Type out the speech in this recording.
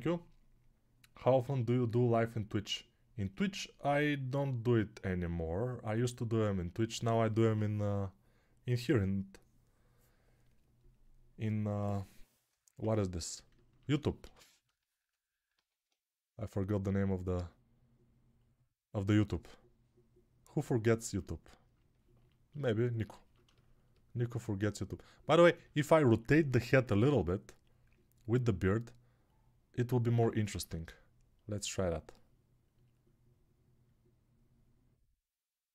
How often do you do live in Twitch? In Twitch, I don't do it anymore. I used to do them in Twitch. Now I do them in here in what is this? YouTube. I forgot the name of the YouTube. Who forgets YouTube? Maybe Nico. Nico forgets YouTube. By the way, if I rotate the head a little bit with the beard, it will be more interesting. Let's try that.